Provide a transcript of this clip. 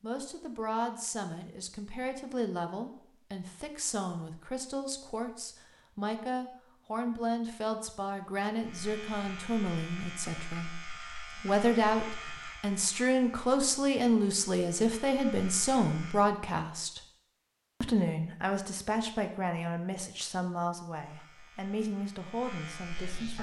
Most of the broad summit is comparatively level and thick sown with crystals, quartz, mica, hornblende, feldspar, granite, zircon, tourmaline, etc., weathered out and strewn closely and loosely as if they had been sown broadcast. Afternoon, I was dispatched by Granny on a message some miles away, and meeting Mr. Hawden some distance from